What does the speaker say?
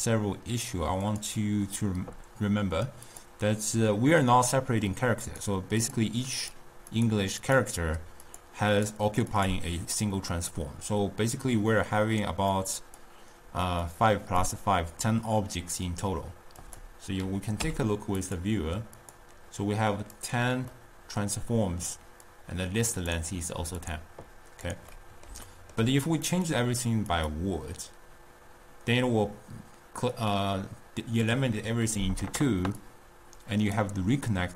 several issues I want you to remember that we are not separating characters. So basically each English character has occupying a single transform. So basically we're having about 5 plus 5, 10 objects in total. So we can take a look with the viewer. So we have 10 transforms, and the list length is also 10. Okay, but if we change everything by word, then it will eliminate everything into 2, and you have to reconnect